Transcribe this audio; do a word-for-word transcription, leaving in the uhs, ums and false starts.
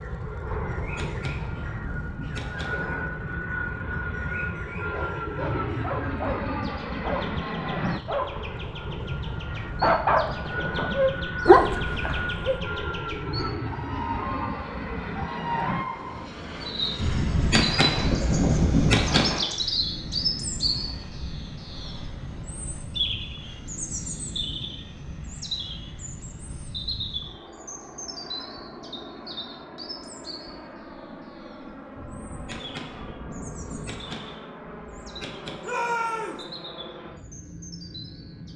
(no speech)